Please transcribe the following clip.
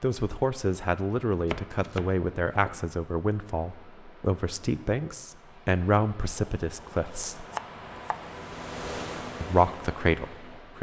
Those with horses had literally to cut the way with their axes over windfall, over steep banks, and round precipitous cliffs. Rock the cradle.